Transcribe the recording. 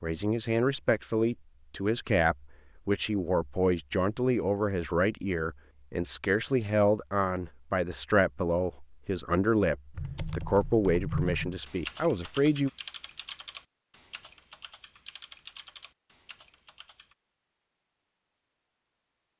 raising his hand respectfully to his cap, which he wore poised jauntily over his right ear and scarcely held on by the strap below his under lip. The corporal waited permission to speak. "I was afraid you..."